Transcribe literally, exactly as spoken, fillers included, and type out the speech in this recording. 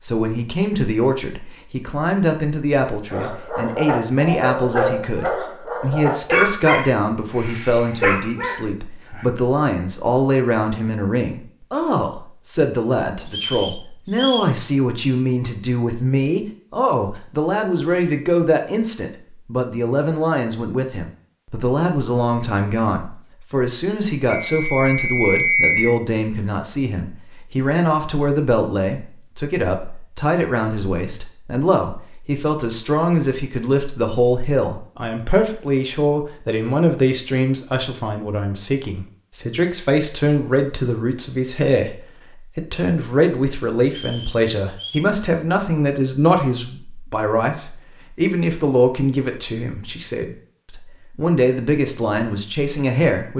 So when he came to the orchard, he climbed up into the apple tree and ate as many apples as he could. And he had scarce got down before he fell into a deep sleep, but the lions all lay round him in a ring. "Oh," said the lad to the Troll, "now I see what you mean to do with me." Oh, the lad was ready to go that instant, but the eleven lions went with him. But the lad was a long time gone, for as soon as he got so far into the wood that the old dame could not see him, he ran off to where the belt lay, took it up, tied it round his waist, and lo, he felt as strong as if he could lift the whole hill. "I am perfectly sure that in one of these streams I shall find what I am seeking." Cedric's face turned red to the roots of his hair. It turned red with relief and pleasure. He must have nothing that is not his by right, even if the law can give it to him, she said. One day the biggest lion was chasing a hare, which